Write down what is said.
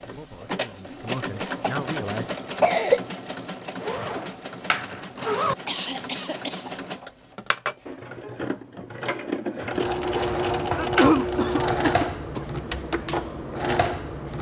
Now realized.